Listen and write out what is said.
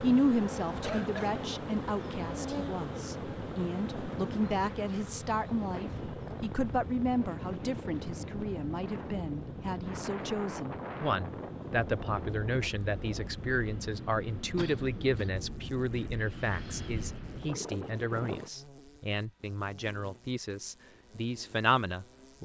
He knew himself to be the wretch and outcast he was; and, looking back at his start in life, he could but remember how different his career might have been had he so chosen. 1. That the popular notion that these experiences are intuitively given as purely inner facts is hasty and erroneous. And, in my general thesis, these phenomena